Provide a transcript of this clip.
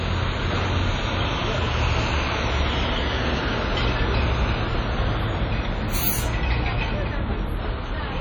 (no speech)